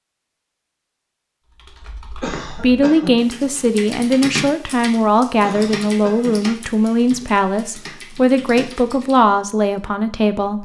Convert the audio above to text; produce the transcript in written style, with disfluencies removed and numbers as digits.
speedily gained the city, and in a short time were all gathered in the low room of Tourmaline's palace, where the great book of laws lay upon a table.